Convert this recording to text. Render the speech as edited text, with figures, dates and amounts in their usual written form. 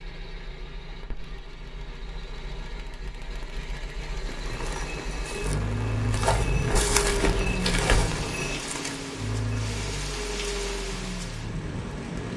(no speech)